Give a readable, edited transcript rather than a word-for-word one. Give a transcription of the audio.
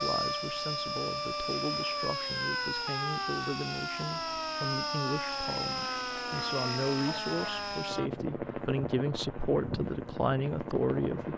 allies were sensible of the total destruction which was hanging over the nation from the English Parliament, and saw no resource or safety but in giving support to the declining authority of the